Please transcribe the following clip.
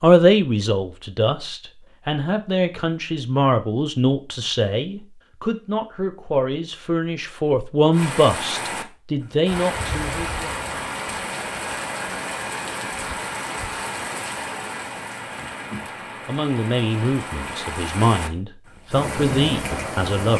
Are they resolved to dust, and have their country's marbles naught to say? Could not her quarries furnish forth one bust, did they not to her... Among the many movements of his mind, felt for thee as a lover.